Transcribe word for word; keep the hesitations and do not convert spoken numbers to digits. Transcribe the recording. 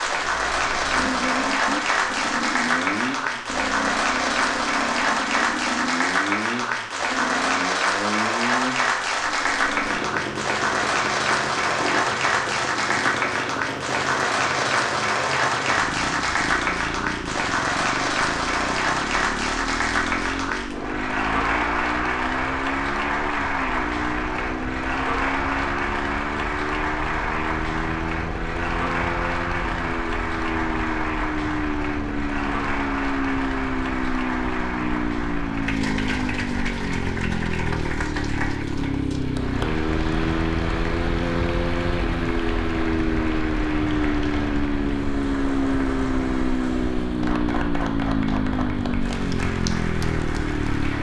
(no speech)